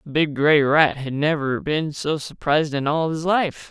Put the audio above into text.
Big Gray Rat had never been so surprised in all of his life.